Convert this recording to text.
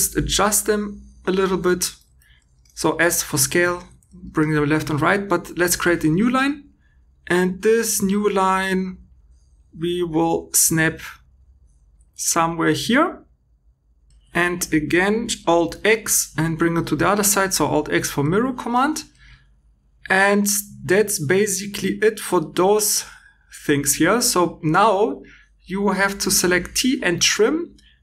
adjust them a little bit. So S for scale, bring them left and right, but let's create a new line. And this new line, we will snap somewhere here. And again, Alt X and bring it to the other side. So Alt X for mirror command. And that's basically it for those things here. So now you have to select T and trim